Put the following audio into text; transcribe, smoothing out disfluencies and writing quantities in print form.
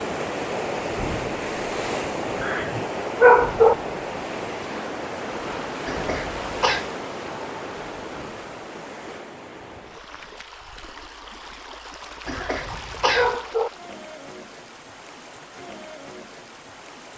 (no speech)